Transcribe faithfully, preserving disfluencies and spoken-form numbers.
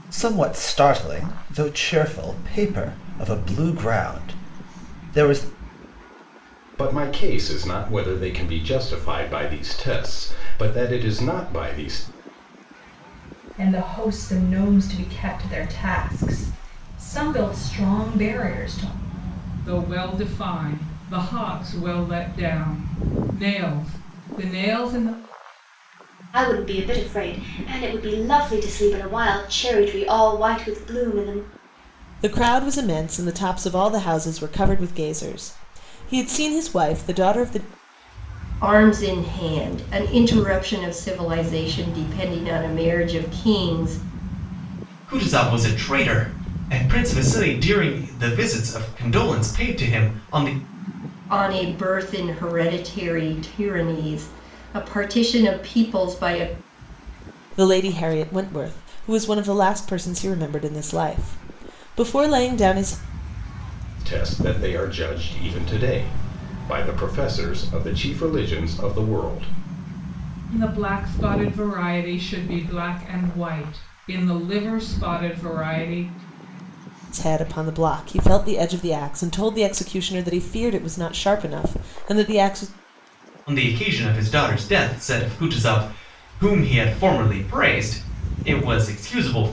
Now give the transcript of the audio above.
somewhat startling, though cheerful, paper of a blue ground. There was... But my case is not whether they can be justified by these tests, but that it is not by these... And the hosts of gnomes to be kept to their tasks. Some built strong barriers to... Though well defined, the hawks well let down. Nails. The nails and the... I wouldn't be a bit afraid, and it would be lovely to sleep in a wild cherry tree all white with bloom in them. The crowd was immense, and the tops of all the houses were covered with gazers. He had seen his wife, the daughter of the... Arms in hand, an interruption of civilization depending on a marriage of kings. Kutuzov was a traitor, and Prince Vasily during the visits of condolence paid to him on the... On a birth in hereditary tyrannies, a partition of peoples by a... The Lady Harriet Wentworth, who was one of the last persons he remembered in this life. Before laying down his... Test that they are judged even today, by the professors of the chief religions of the world. In the black-spotted variety should be black and white. In the liver-spotted variety... His head upon the block, he felt the edge of the axe, and told the executioner that he feared it was not sharp enough, and that the axe was... On the occasion of his daughter's death, said of Kutuzov, whom he had formerly praised, it was excusable